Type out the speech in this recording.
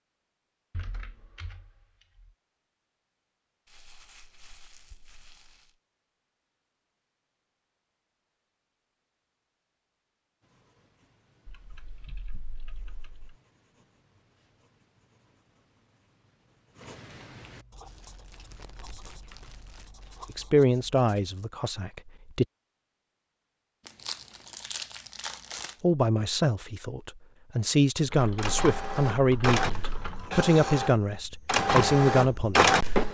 Experienced eyes of the Cossack. All by myself, he thought, and seized his gun with a swift, unhurried movement, putting up his gun rest, placing the gun upon him.